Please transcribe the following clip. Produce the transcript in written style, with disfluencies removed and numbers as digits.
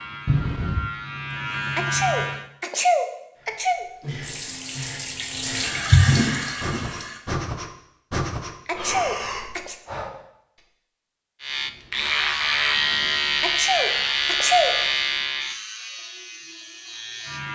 Achoo! Achoo! Achoo! Achoo! Achoo! Achoo!